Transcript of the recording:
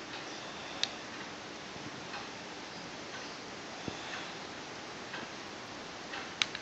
(no speech)